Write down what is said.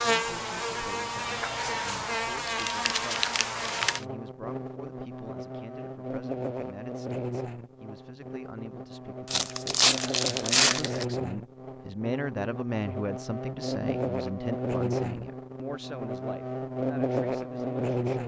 He was brought before the people as a candidate for President of the United States. He was physically unable to speak intelligibly. His language was excellent, his manner that of a man who had something to say and was intent upon saying it. More so in his life, not a trace of his emotions.